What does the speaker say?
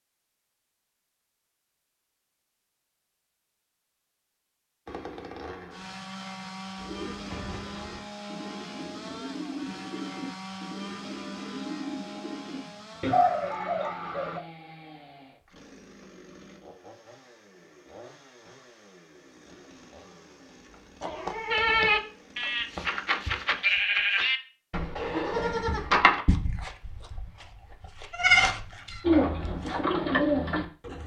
(no speech)